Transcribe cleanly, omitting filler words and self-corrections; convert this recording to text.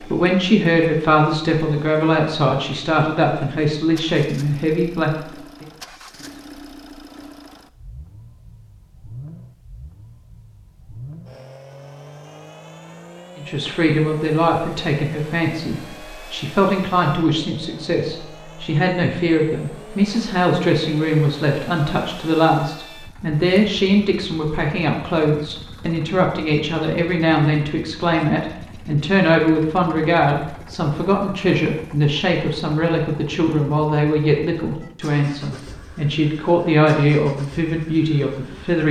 But when she heard her father step on the gravel outside, she started up and hastily shaking her heavy black... interest freedom of their life had taken her fancy. She felt inclined to wish them success. She had no fear of them. Mrs. Hale's dressing room was left untouched to the last, and there she and Dixon were packing up clothes and interrupting each other every now and then to exclaim at, and turn over with fond regard, some forgotten treasure in the shape of some relic of the children while they were yet little, to answer. And she had caught the idea of the vivid beauty of the feathery